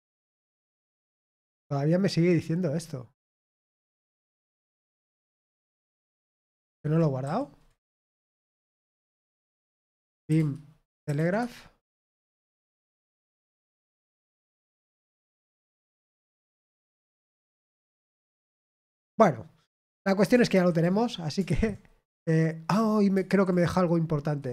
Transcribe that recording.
Todavía me sigue diciendo esto. ¿Que no lo he guardado? Team Telegraph. Bueno, la cuestión es que ya lo tenemos, así que... creo que me deja algo importante.